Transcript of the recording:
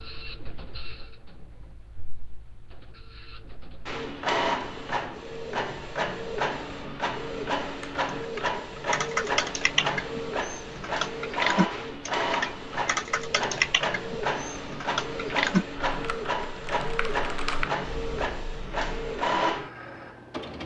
(no speech)